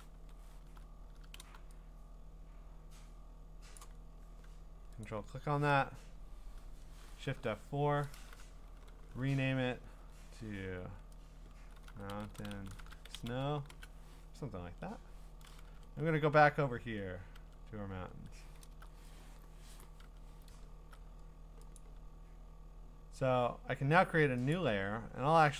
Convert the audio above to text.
Control click on that. Shift F4. Rename it to Mountain Snow. Something like that. I'm going to go back over here to our mountains. So I can now create a new layer, and I'll actually